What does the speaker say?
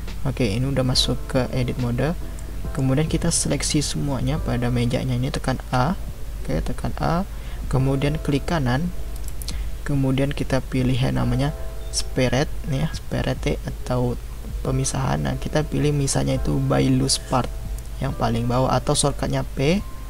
Oke, ini udah masuk ke edit mode. Kemudian kita seleksi semuanya pada mejanya ini, tekan A. Oke, tekan A. Kemudian klik kanan. Kemudian kita pilih yang namanya separate nih ya, separate atau pemisahan. Nah, kita pilih misalnya itu by loose part yang paling bawah, atau shortcutnya P